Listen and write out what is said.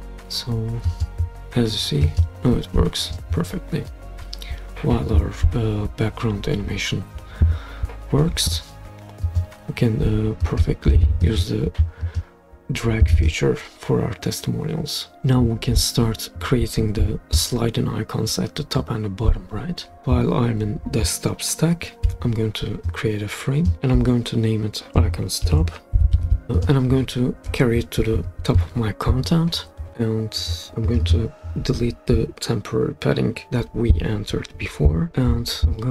So as you see, now it works perfectly. While our background animation works, we can perfectly use the drag feature for our testimonials. Now we can start creating the sliding icons at the top and the bottom right. While I'm in desktop stack, I'm going to create a frame and I'm going to name it icons top, and I'm going to carry it to the top of my content, and I'm going to delete the temporary padding that we entered before, and I'm going